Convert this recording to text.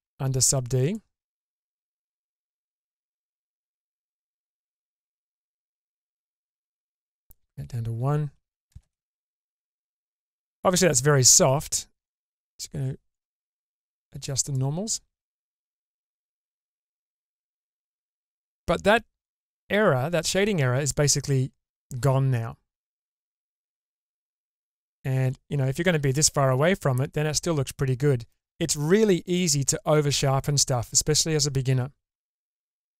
under sub D. That down to 1. Obviously that's very soft. Just going to adjust the normals. But that error, that shading error, is basically gone now. And you know, if you're going to be this far away from it, then it still looks pretty good. It's really easy to over sharpen stuff, especially as a beginner.